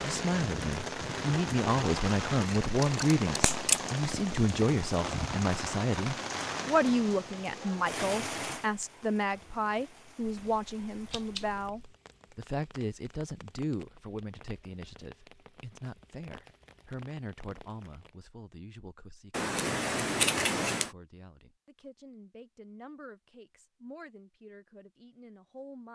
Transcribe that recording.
You smile at me. You meet me always when I come with warm greetings. And you seem to enjoy yourself in my society. What are you looking at, Michael? Asked the magpie, who was watching him from a bough. The fact is, it doesn't do for women to take the initiative. It's not fair. Her manner toward Alma was full of the usual Kosika cordiality. The kitchen and baked a number of cakes, more than Peter could have eaten in a whole month.